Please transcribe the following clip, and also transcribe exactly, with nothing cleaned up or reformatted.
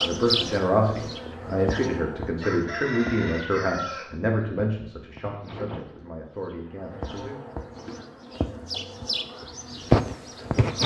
Out of Bertha's generosity, I entreated her to consider trim weeping as her house, and never to mention such a shocking subject as my authority again.